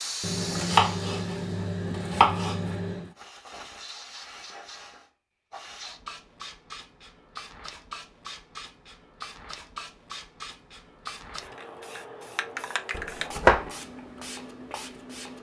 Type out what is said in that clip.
(no speech)